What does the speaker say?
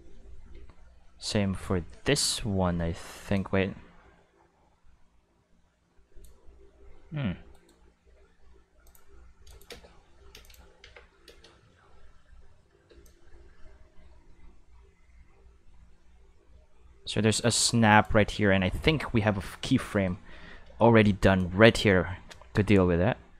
Same for this one, I think. Wait. So there's a snap right here, and I think we have a keyframe already done right here to deal with that.